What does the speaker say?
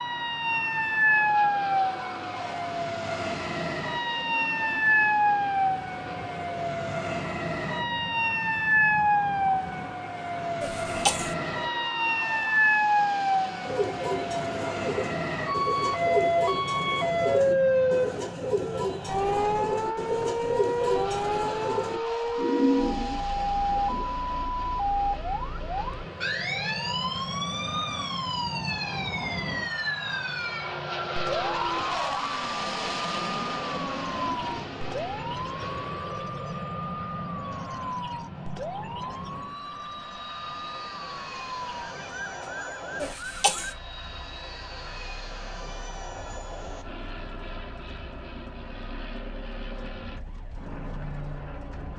(no speech)